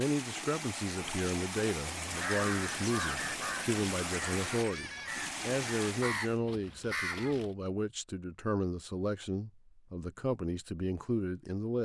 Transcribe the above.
Many discrepancies appear in the data regarding this movement given by different authorities, as there is no generally accepted rule by which to determine the selection of the companies to be included in the list.